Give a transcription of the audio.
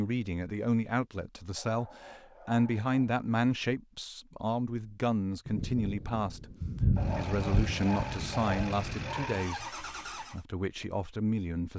reading at the only outlet to the cell, and behind that man shapes armed with guns continually passed. His resolution not to sign lasted 2 days, after which he offered $1 million for